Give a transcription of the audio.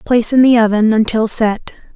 Place in the oven until set.